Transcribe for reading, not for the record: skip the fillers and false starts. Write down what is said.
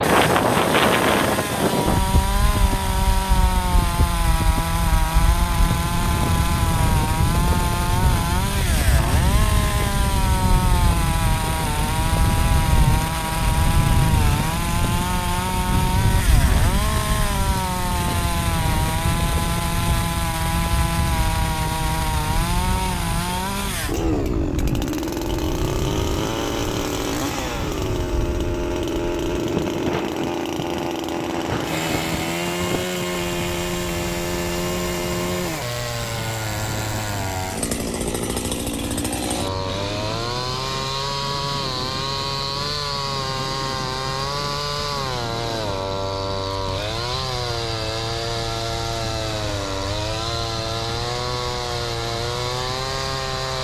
(no speech)